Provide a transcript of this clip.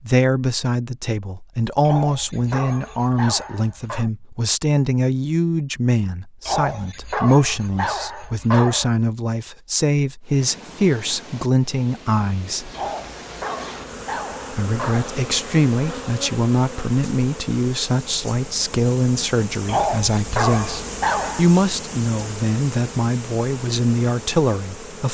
There beside the table, and almost within arm's length of him, was standing a huge man, silent, motionless, with no sign of life save his fierce, glinting eyes. I regret extremely that you will not permit me to use such slight skill in surgery as I possess. You must know, then, that my boy was in the artillery, a